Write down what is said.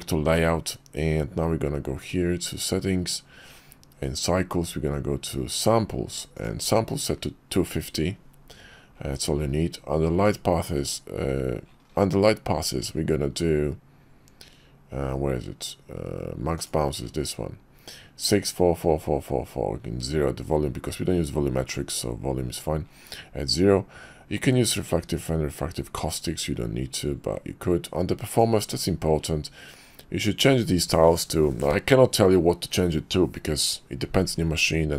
to layout. And now we're going to go here to settings and cycles. We're going to go to samples, and samples set to 250. That's all you need. On the light passes, we're going to do where is it? Max bounce is this one. 64444. We can zero the volume because we don't use volumetrics, so volume is fine at 0. You can use reflective and refractive caustics. You don't need to, but you could. On the performance, that's important. You should change these tiles to. Now, I cannot tell you what to change it to because it depends on your machine